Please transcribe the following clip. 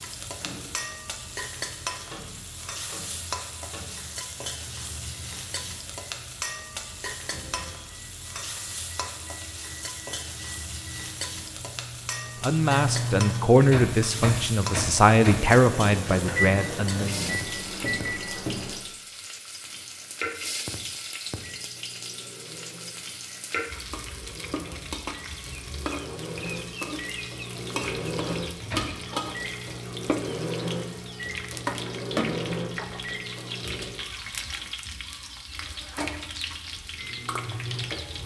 Unmasked and cornered the dysfunction of a society terrified by the dread unknown.